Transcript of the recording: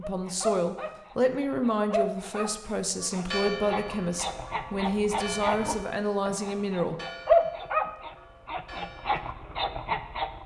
upon the soil, let me remind you of the first process employed by the chemist when he is desirous of analysing a mineral.